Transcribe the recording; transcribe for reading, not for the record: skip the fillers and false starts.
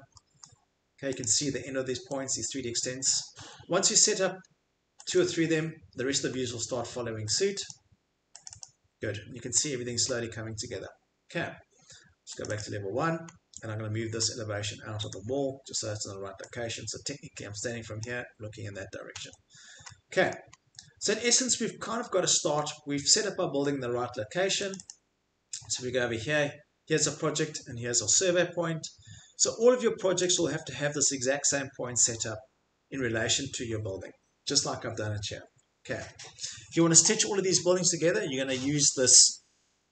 Okay, you can see the end of these points, these 3D extents. Once you set up 2 or 3 of them, the rest of the views will start following suit. Good. You can see everything slowly coming together. Okay, let's go back to level 1, and I'm going to move this elevation out of the wall just so it's in the right location. So technically I'm standing from here looking in that direction. Okay, so in essence we've kind of got to start. We've set up our building in the right location. So we go over here, here's our project, and here's our survey point. So all of your projects will have to have this exact same point set up in relation to your building, just like I've done it here. Okay, if you want to stitch all of these buildings together, you're going to use this